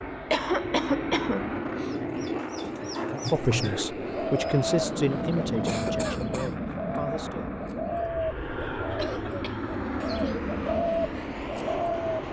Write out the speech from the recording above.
Foppishness, which consists in imitating rejection wave, farther still.